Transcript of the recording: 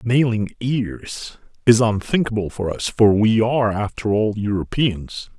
nailing ears is unthinkable for us, for we are, after all, Europeans.